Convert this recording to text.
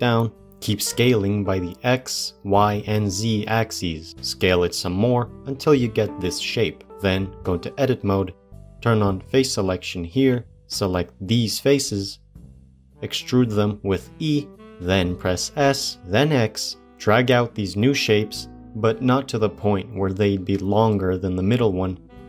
down, keep scaling by the X, Y, and Z axes. Scale it some more until you get this shape. Then go to edit mode, turn on face selection here, select these faces, extrude them with E, then press S, then X, drag out these new shapes, but not to the point where they'd be longer than the middle one,